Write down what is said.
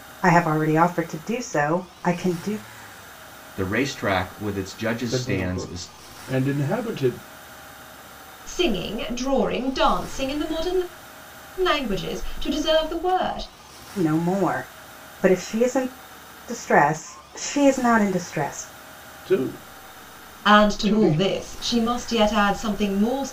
I have already offered to do so. I can do... The racetrack with its judges' stands is... and inhabited. Singing, drawing, dancing in the modern languages to deserve the word. No more. But if she is in distress, she is not in distress. And to all this, she must yet add something more